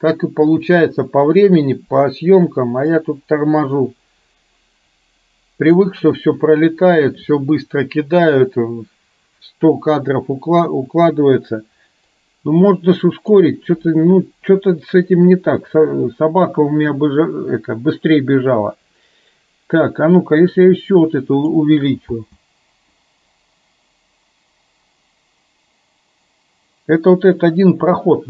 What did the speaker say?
как и получается по времени, по съемкам, а я тут торможу. Привык, что все пролетает, все быстро кидают, 100 кадров укладывается. Ну, можно ускорить, что-то с этим не так. Собака у меня быстрее бежала. Так, а ну-ка, если я еще вот это увеличу. Это вот этот один проход.